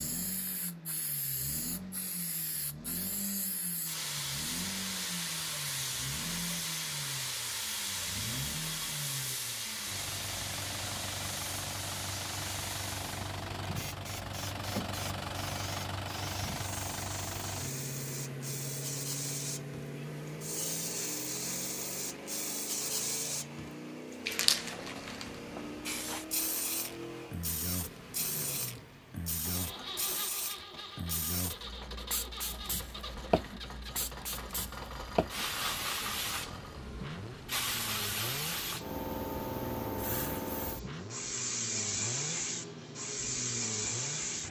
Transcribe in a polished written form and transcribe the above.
(no speech)